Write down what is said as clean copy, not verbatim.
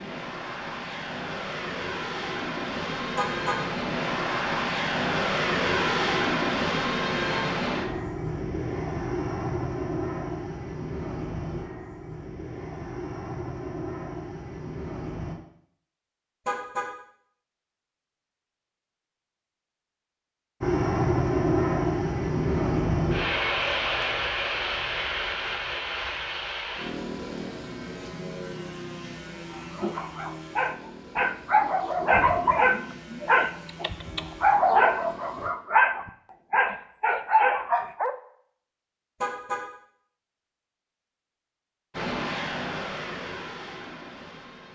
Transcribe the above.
(no speech)